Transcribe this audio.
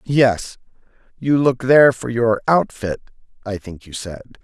Yes. You look there for your outfit, I think you said.